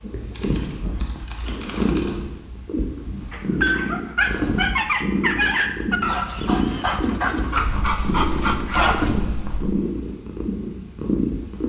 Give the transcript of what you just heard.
(no speech)